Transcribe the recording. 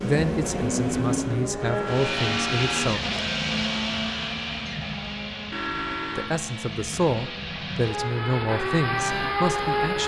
then its essence must needs have all things in itself. The essence of the soul, that it may know all things, must be actually